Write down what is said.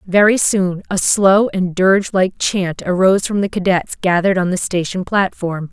Very soon, a slow and dirge-like chant arose from the cadets gathered on the station platform.